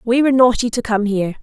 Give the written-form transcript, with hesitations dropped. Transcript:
We were naughty to come here.